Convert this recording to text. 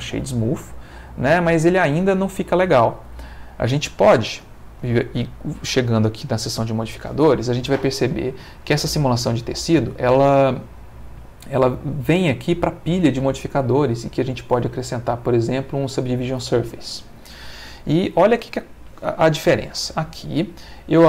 Shade Smooth, né? Mas ele ainda não fica legal. A gente pode, e chegando aqui na seção de modificadores, a gente vai perceber que essa simulação de tecido, ela vem aqui para a pilha de modificadores, e que a gente pode acrescentar, por exemplo, um Subdivision Surface. E olha aqui a diferença. Aqui eu